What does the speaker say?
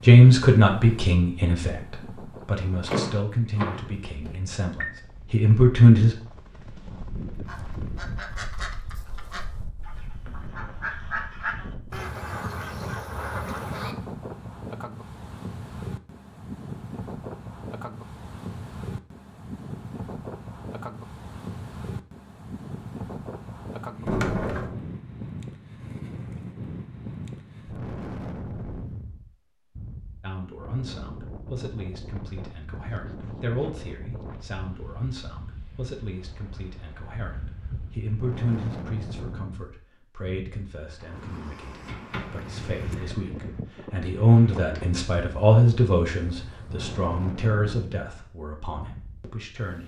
James could not be king in effect, but he must still continue to be king in semblance. He importuned his... sound or unsound was at least complete and coherent. Their old theory, sound or unsound, was at least complete and coherent. He importuned his priests for comfort, prayed, confessed, and communicated. But his faith was weak, and he owned that, in spite of all his devotions, the strong terrors of death were upon him. Which turned